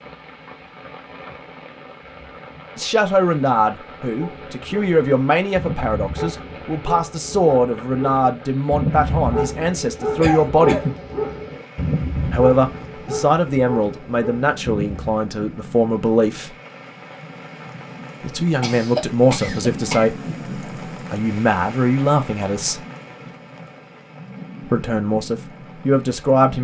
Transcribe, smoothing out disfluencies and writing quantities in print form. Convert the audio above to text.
Chateau Renard, who, to cure you of your mania for paradoxes, will pass the sword of Renard de Montbaton, his ancestor, through your body. However, the sight of the emerald made them naturally inclined to the former belief. The two young men looked at Morcerf as if to say, "Are you mad or are you laughing at us?" Returned Morcerf. "You have described him